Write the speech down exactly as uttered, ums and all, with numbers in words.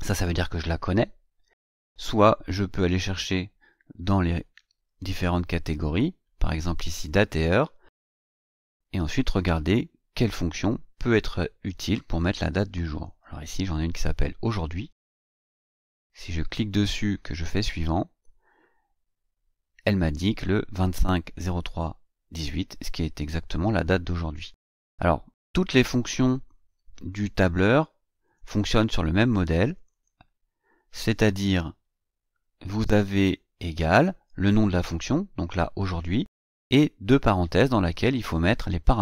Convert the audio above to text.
ça, ça veut dire que je la connais. Soit je peux aller chercher dans les différentes catégories, par exemple ici date et heure, et ensuite regarder quelle fonction peut être utile pour mettre la date du jour. Alors ici j'en ai une qui s'appelle aujourd'hui. Si je clique dessus, que je fais suivant, elle m'indique le vingt-cinq zéro trois dix-huit, ce qui est exactement la date d'aujourd'hui. Alors, toutes les fonctions du tableur fonctionnent sur le même modèle, c'est-à-dire vous avez égal le nom de la fonction, donc là aujourd'hui, et deux parenthèses dans laquelle il faut mettre les paramètres